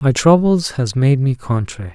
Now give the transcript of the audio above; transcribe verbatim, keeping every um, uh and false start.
My troubles has made me contrite.